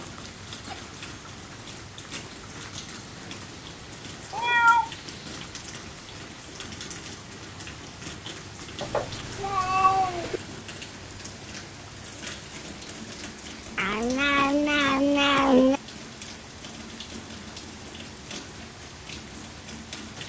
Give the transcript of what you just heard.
(no speech)